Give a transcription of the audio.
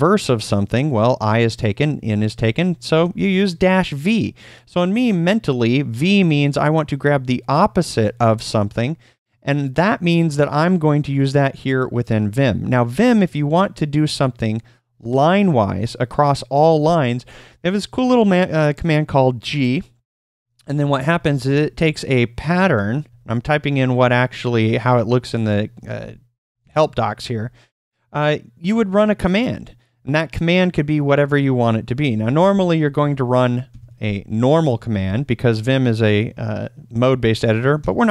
reverse of something, well, I is taken, in is taken, so you use -v. So in me, mentally, v means I want to grab the opposite of something, and that means that I'm going to use that here within Vim. Now, Vim, if you want to do something line-wise across all lines, they have this cool little command called G, and then what happens is it takes a pattern. I'm typing in how it looks in the help docs here. You would run a command, and that command could be whatever you want it to be. Now, normally you're going to run a normal command because Vim is a mode-based editor, but we're not